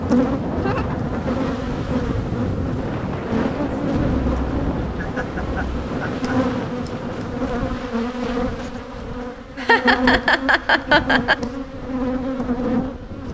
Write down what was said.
(no speech)